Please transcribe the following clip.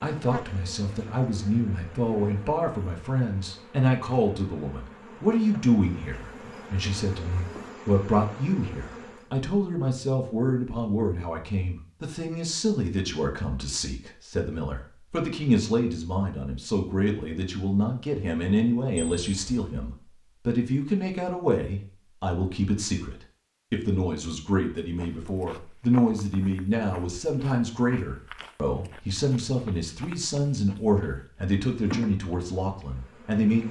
I thought to myself that I was near my foe and far from my friends, and I called to the woman, "What are you doing here?" And she said to me, "What brought you here?" I told her myself word upon word how I came. "The thing is silly that you are come to seek," said the miller, "for the king has laid his mind on him so greatly that you will not get him in any way unless you steal him. But if you can make out a way, I will keep it secret." If the noise was great that he made before, the noise that he made now was 7 times greater. So he set himself and his 3 sons in order, and they took their journey towards Lochlin, and they made